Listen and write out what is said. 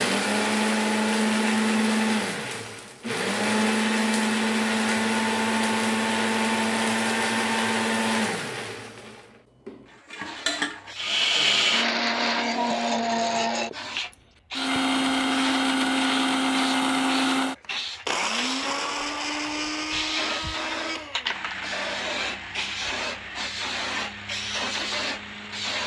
(no speech)